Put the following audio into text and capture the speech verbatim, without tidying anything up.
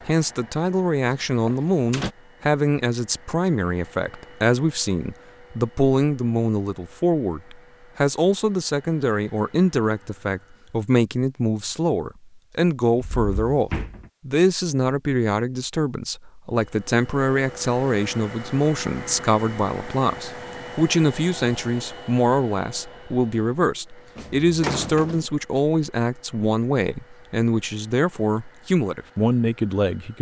hence the tidal reaction on the Moon having as its primary effect, as we've seen, the pulling the Moon a little forward, has also the secondary or indirect effect of making it move slower and go further off. This is not a periodic disturbance, like the temporary acceleration of its motion discovered by Laplace, which in a few centuries, more or less, will be reversed. It is a disturbance which always acts one way, and which is therefore cumulative. One naked leg he could